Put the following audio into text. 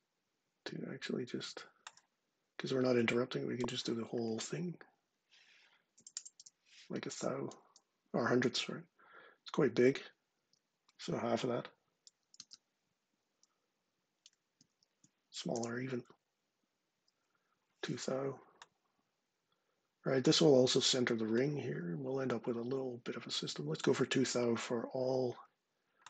to actually just, because we're not interrupting, we can just do the whole thing like 1,000 or 100, sorry. It's quite big, so half of that. Smaller even, 2,000. Right, this will also center the ring here, and we'll end up with a little bit of a system. Let's go for 2,000 for all